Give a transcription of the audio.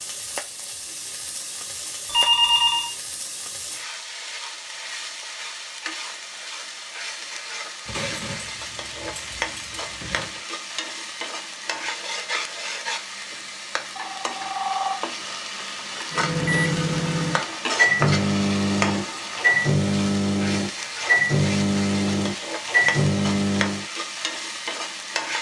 (no speech)